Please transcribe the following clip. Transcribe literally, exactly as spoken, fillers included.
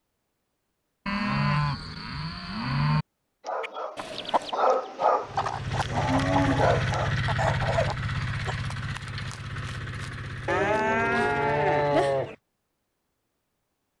(no speech)